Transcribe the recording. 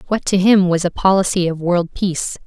what to him was a policy of world peace.